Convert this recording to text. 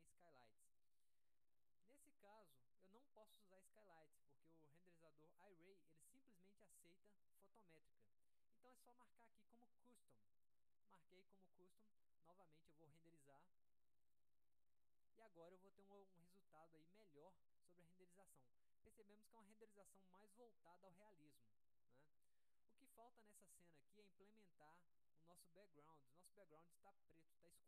skylights. Nesse caso, eu não posso usar skylights, porque o renderizador iRay ele simplesmente aceita fotométrica. Então é só marcar aqui como custom. Marquei como custom, novamente eu vou renderizar. E agora eu vou ter um resultado aí melhor sobre a renderização. Percebemos que é uma renderização mais voltada ao realismo, né? O que falta nessa cena aqui é implementar o nosso background. Nosso background está preto, está escuro.